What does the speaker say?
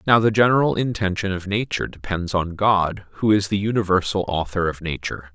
Now the general intention of nature depends on God, who is the universal author of nature.